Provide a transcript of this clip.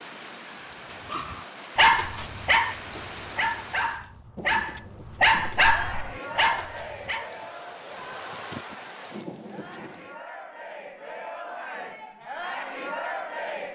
(no speech)